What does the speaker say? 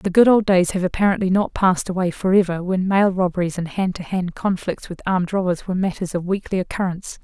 The good old days have apparently not passed away forever, when mail robberies and hand-to-hand conflicts with armed robbers were matters of weekly occurrence.